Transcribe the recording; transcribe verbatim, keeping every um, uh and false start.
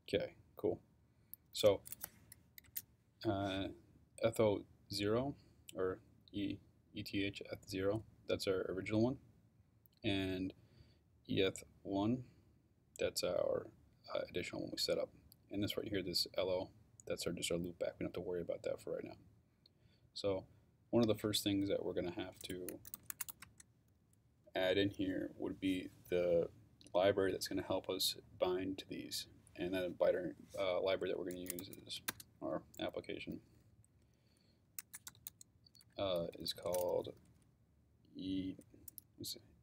Okay, cool. So uh, etho zero, or e eth eth zero, that's our original one, and eth one, that's our uh, additional one we set up. And this right here, this lo, that's our just our loopback. We don't have to worry about that for right now. So one of the first things that we're going to have to add in here would be the library that's going to help us bind to these. And that binder, uh, library that we're going to use is our application uh, is called e